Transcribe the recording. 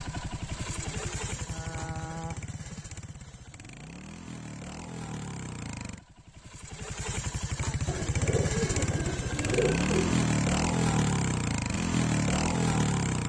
(no speech)